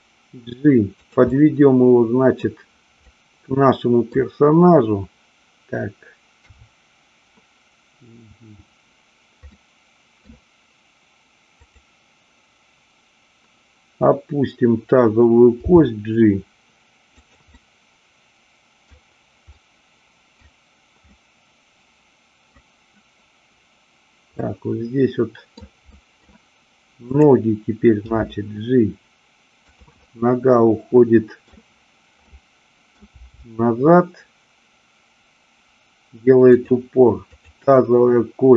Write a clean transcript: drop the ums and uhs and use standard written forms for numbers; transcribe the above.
G. Подведем его, значит, к нашему персонажу. Так. Опустим тазовую кость G. Так, вот здесь вот ноги теперь, значит, G. Нога уходит назад, делает упор. Тазовая кость